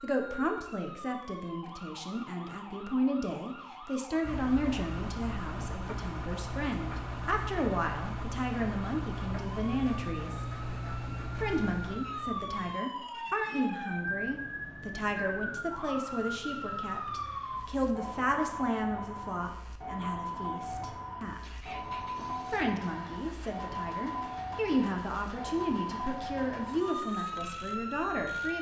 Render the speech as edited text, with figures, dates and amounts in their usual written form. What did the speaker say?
The goat promptly accepted the invitation, and at the appointed day, they started on their journey to the house of the tiger's friend. After a while, the tiger and the monkey came to the banana trees. "Friend Monkey," said the tiger, "aren't you hungry?" The tiger went to the place where the sheep were kept, killed the fattest lamb of the flock, and had a feast. "Friend Monkey," said the tiger, "here you have the opportunity to procure a beautiful necklace for your daughter, free